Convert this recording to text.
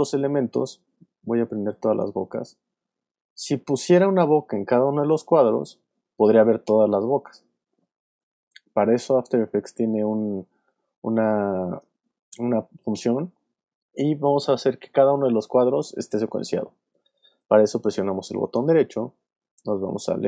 los elementos, voy a prender todas las bocas. Si pusiera una boca en cada uno de los cuadros, podría ver todas las bocas. Para eso After Effects tiene una función y vamos a hacer que cada uno de los cuadros esté secuenciado. Para eso presionamos el botón derecho, nos vamos a